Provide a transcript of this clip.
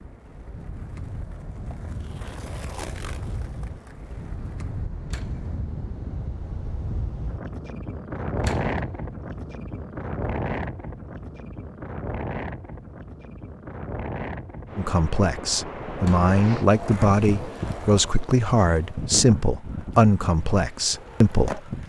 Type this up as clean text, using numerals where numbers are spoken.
Complex. The mind, like the body, grows quickly hard, simple, uncomplex. Simple,